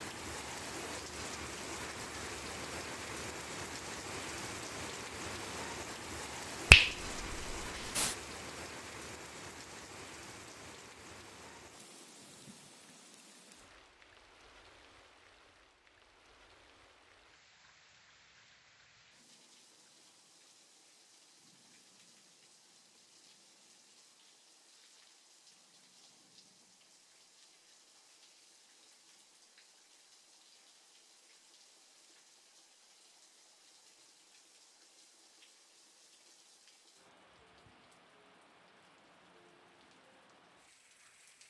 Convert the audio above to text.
(no speech)